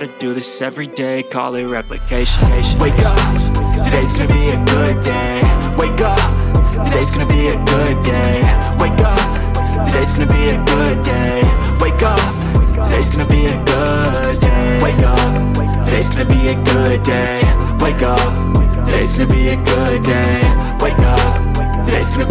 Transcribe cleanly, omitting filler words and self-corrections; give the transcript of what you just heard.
Do this every day, call it replication. Wake up, today's gonna be a good day. Wake up, today's gonna be a good day. Wake up, today's gonna be a good day. Wake up, today's gonna be a good day. Wake up, today's gonna be a good day. Wake up, today's gonna be a good day. Wake up, today's gonna